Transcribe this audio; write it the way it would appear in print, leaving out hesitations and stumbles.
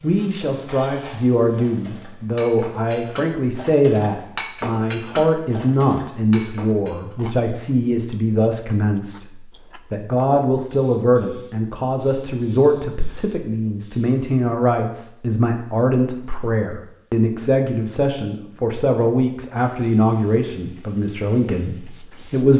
We shall strive to do our duty, though I frankly say that my heart is not in this war, which I see is to be thus commenced, that God will still avert it, and cause us to resort to pacific means to maintain our rights, is my ardent prayer. In executive session for several weeks after the inauguration of Mr. Lincoln, it was